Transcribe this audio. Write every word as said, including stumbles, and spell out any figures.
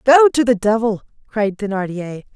Go to the devil!" cried Thénardier.